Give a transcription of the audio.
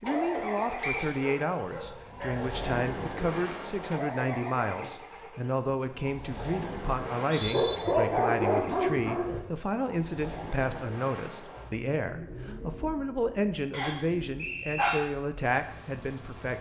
It remained aloft for 38 hours, during which time it covered 690 miles, and although it came to grief upon alighting, by colliding with a tree, the final incident passed unnoticed. The air, a formidable engine of invasion and aerial attack, had been perfected.